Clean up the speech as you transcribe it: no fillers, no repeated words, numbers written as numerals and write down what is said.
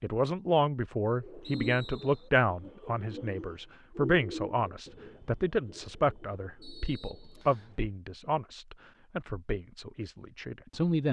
It wasn't long before he began to look down on his neighbors for being so honest that they didn't suspect other people of being dishonest and for being so easily cheated. It's only then